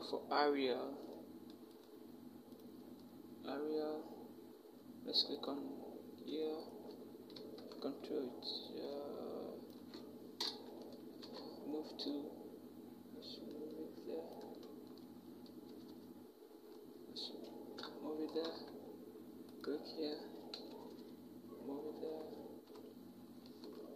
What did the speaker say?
for Arial. Let's click on here, control it, move to, let's move it there, click here, move it there,